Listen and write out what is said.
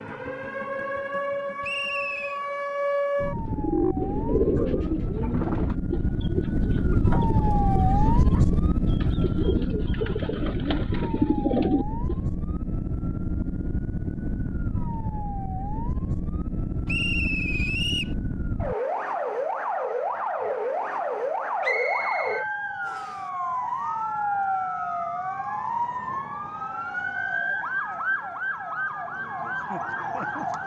(no speech)